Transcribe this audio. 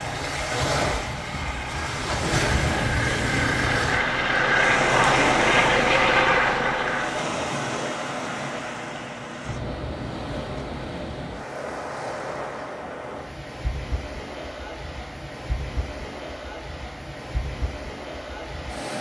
(no speech)